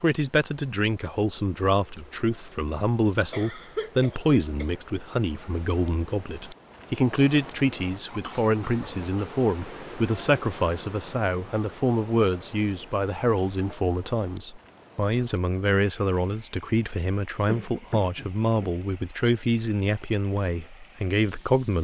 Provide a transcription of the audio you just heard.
for it is better to drink a wholesome draught of truth from the humble vessel than poison mixed with honey from a golden goblet. He concluded treaties with foreign princes in the Forum, with the sacrifice of a sow and the form of words used by the heralds in former times. Wise, among various other honours, decreed for him a triumphal arch of marble with trophies in the Appian Way, and gave the cognomen